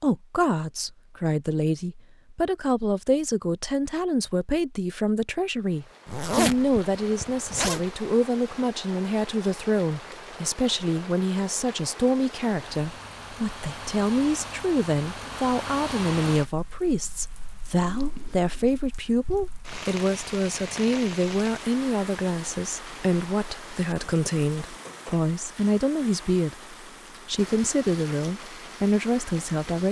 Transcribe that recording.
"Oh, gods!" cried the lady. "But a couple of days ago 10 talents were paid thee from the treasury. I know that it is necessary to overlook much in an heir to the throne, especially when he has such a stormy character. What they tell me is true, then. Thou art an enemy of our priests. Thou, their favorite pupil?" It was to ascertain if there were any other glasses, and what they had contained. "Boys, and I don't know his beard." She considered a little, and addressed herself directly